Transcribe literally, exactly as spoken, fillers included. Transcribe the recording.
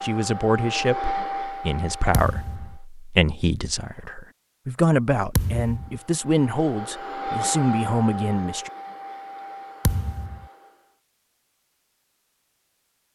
She was aboard his ship, in his power, and he desired her. We've gone about, and if this wind holds, you'll soon be home again, Mister